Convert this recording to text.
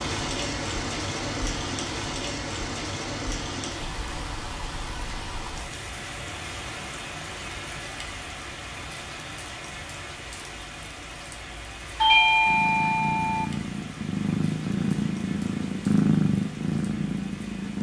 (no speech)